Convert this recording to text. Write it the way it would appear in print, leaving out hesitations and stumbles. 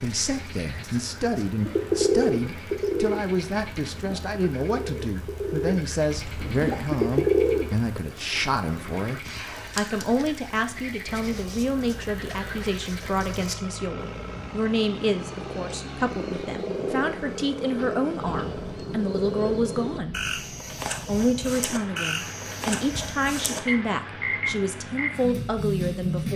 and sat there and studied till I was that distressed I didn't know what to do. But then he says, very calm, and I could have shot him for it. I come only to ask you to tell me the real nature of the accusations brought against Miss Yola. Your name is, of course, coupled with them. Found her teeth in her own arm, and the little girl was gone, only to return again. And each time she came back, she was tenfold uglier than before.